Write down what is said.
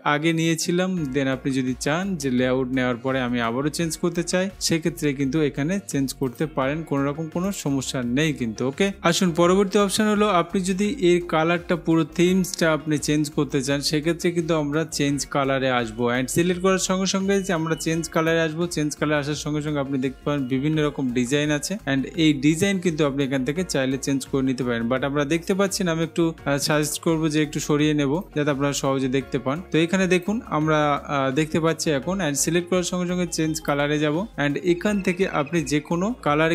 আগে নিয়েছিলাম। দেন আপনি যদি চান যে লেআউট নেওয়ার পরে আমি আবারও চেঞ্জ করতে চাই, সেক্ষেত্রে কিন্তু এখানে চেঞ্জ করতে পারেন, কোনো রকম কোনো সমস্যা নেই কিন্তু। ওকে, আসুন পরবর্তী অপশন হলো আপনি যদি এর কালারটা পুরো থিমসটা আপনি চেঞ্জ করতে চান, সেক্ষেত্রে কিন্তু আমরা চেঞ্জ কালারে আসবো। অ্যান্ড সিলেক্ট করার সঙ্গে সঙ্গে যে আমরা চেঞ্জ কালারে আসবো, চেঞ্জ কালার আসার সঙ্গে সঙ্গে আপনি দেখতে পাবেন বিভিন্ন রকম ডিজাইন আছে। অ্যান্ড এই ডিজাইন কিন্তু আপনি এখান থেকে চাইলে চেঞ্জ করে নিতে পারেন, বাট আমরা দেখতে পাচ্ছি না। আমি একটু সাজেস্ট করবো যে একটু সরিয়ে নেব যাতে আপনারা সহজে দেখতে পান। তো এখানে দেখুন আমরা দেখতে পাচ্ছি এখন। অ্যান্ড সিলেক্ট করার সঙ্গে সঙ্গে চেঞ্জ কালারে যাব। অ্যান্ড এখান থেকে আপনি যে কোনো কালার